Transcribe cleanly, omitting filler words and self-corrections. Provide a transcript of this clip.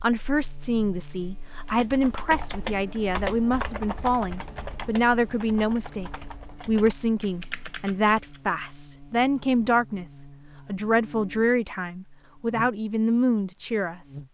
On first seeing the sea, I had been impressed with the idea that we must have been falling, but now there could be no mistake. We were sinking, and that fast. Then came darkness, a dreadful dreary time, without even the moon to cheer us.